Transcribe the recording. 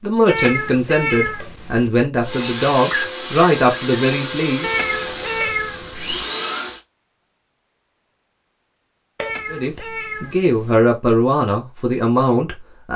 The merchant consented and went after the dog right up to the very place where it gave her a parwana for the amount